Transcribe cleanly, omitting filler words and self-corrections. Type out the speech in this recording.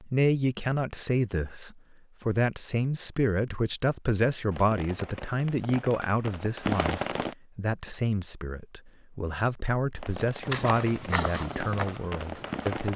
Nay, ye cannot say this, for that same Spirit which doth possess your bodies at the time that ye go out of this life, that same Spirit will have power to possess your body in that eternal world of his